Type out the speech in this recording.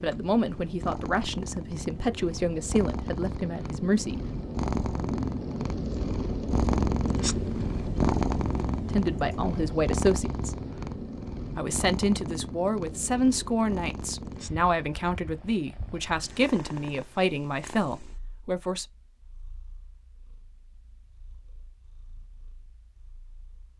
but at the moment when he thought the rashness of his impetuous young assailant had left him at his mercy, tended by all his white associates. I was sent into this war with 70 knights. Now I have encountered with thee, which hast given to me of fighting my fill. Wherefore